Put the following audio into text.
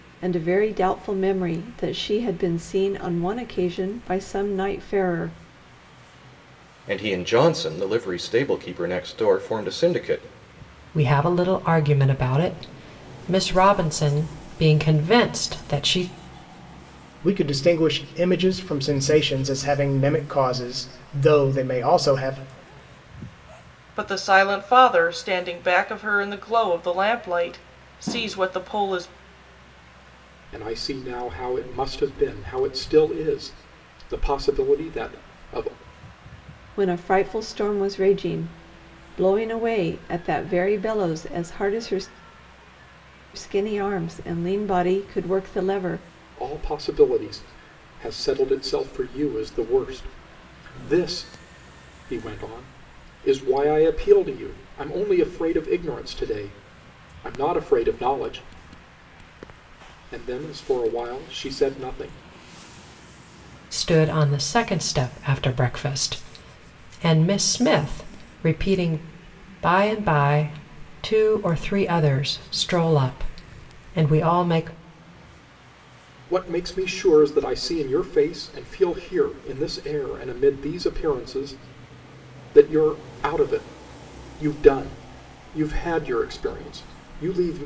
and a very doubtful memory that she had been seen on one occasion by some night farer. And he and Johnson, the livery stable keeper next door, formed a syndicate. We have a little argument about it, Miss Robinson being convinced that she... We could distinguish images from sensations as having mnemic causes, though they may also have... But the silent father, standing back of her in the glow of the lamplight, sees what the pole is... And I see now how it must have been, how it still is, the possibility that of... When a frightful storm was raging, blowing away at that very bellows as hard as her skinny arms and lean body could work the lever. All possibilities has settled itself for you as the worst. This, he went on, is why I appeal to you. I'm only afraid of ignorance today. I'm not afraid of knowledge. And then, as for a while, she said nothing. Stood on the second step after breakfast, and Miss Smith, repeating by and by, 2 or 3 others stroll up, and we all make... What makes me sure is that I see in your face and feel here, in this air and amid these appearances, that you're out of it. You've done. You've had your experience. You leave